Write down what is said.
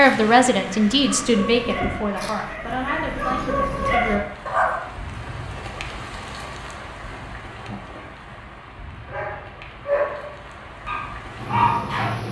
of the residence indeed stood vacant before the hearth, but on either flank of this particular